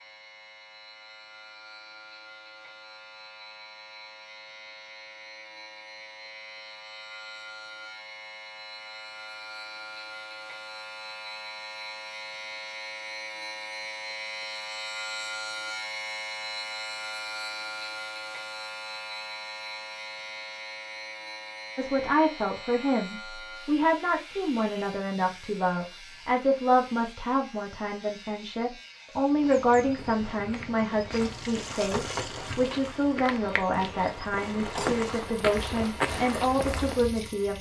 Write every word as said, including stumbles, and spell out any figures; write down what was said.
What I felt for him. We had not seen one another enough to love, as if love must have more time than friendship, only regarding sometimes my husband's sweet face, which was so venerable at that time with tears of devotion and all the sublimity of